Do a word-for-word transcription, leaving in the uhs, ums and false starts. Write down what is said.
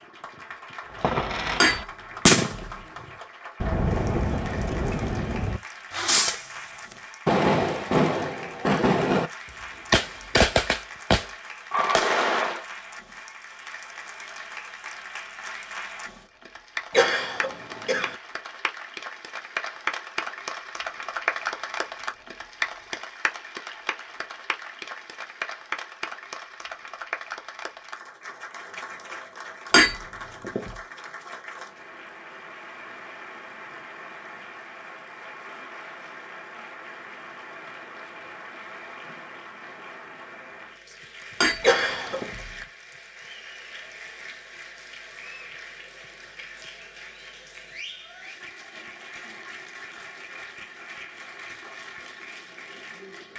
(no speech)